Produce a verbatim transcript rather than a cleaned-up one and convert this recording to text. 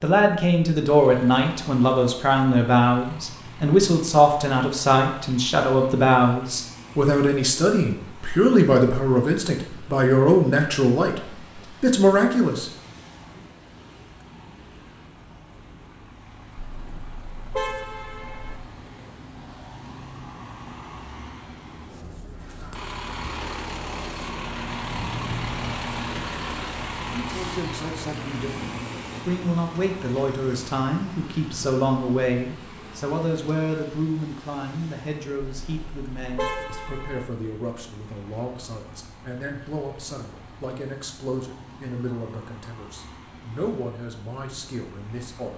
The lad came to the door at night, when lovers crown their vows, and whistled soft and out of sight, in shadow of the boughs. Without any studying, purely by the power of instinct, by your own natural light. It's miraculous. Something different. Spring will not wait the loiterer's time, who keeps so long away. So others wear the broom and climb the hedgerows heaped with May. Let's prepare for the eruption with a long silence, and then blow up suddenly, like an explosion, in the middle of the contenders. No one has my skill in this art.